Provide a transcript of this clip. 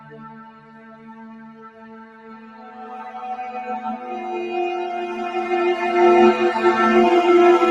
(no speech)